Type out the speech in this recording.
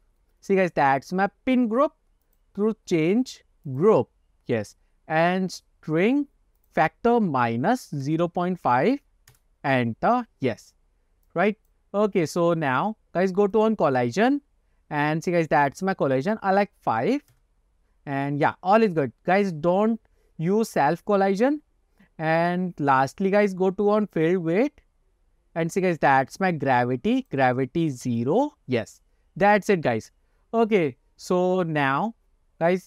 See guys, that's my pin group through change group. Yes, and string factor minus 0.5, enter. Yes, right. Okay, so now guys go to on collision and see guys, that's my collision. I like 5 and yeah, all is good. Guys, don't use self collision. And lastly guys, go to on field weight and see guys, that's my gravity 0. Yes, that's it guys. Okay, so now guys,